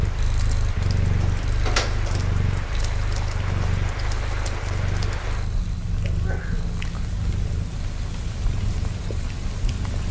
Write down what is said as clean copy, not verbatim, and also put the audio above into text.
(no speech)